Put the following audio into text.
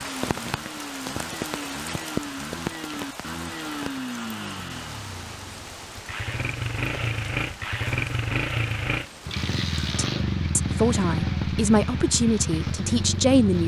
Thought I, is my opportunity to teach Jane the new